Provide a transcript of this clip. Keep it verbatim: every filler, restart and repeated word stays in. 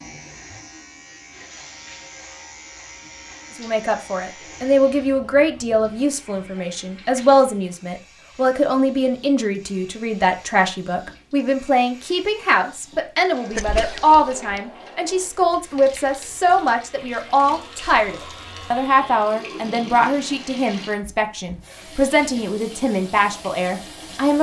This will make up for it, and they will give you a great deal of useful information as well as amusement. While it could only be an injury to you to read that trashy book. We've been playing Keeping House, but Enna will be mother all the time, and she scolds and whips us so much that we are all tired of it. Another half hour, and then brought her sheet to him for inspection, presenting it with a timid, bashful air. I am